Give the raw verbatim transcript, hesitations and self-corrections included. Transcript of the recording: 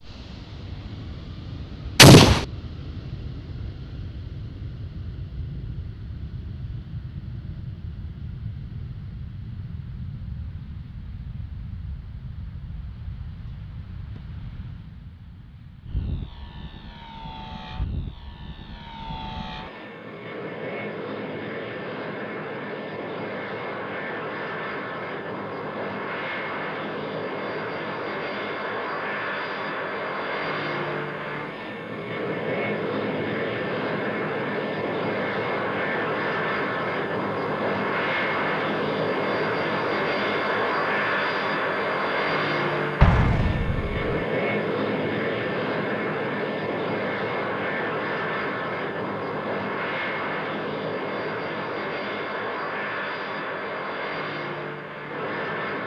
(no speech)